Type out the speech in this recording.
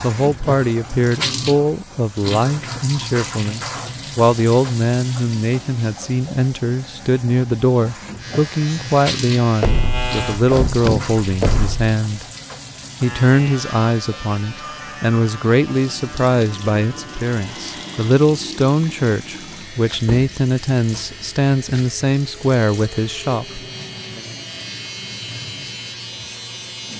The whole party appeared full of life and cheerfulness, while the old man whom Nathan had seen enter stood near the door, looking quietly on, with a little girl holding his hand. He turned his eyes upon it, and was greatly surprised by its appearance. The little stone church which Nathan attends stands in the same square with his shop.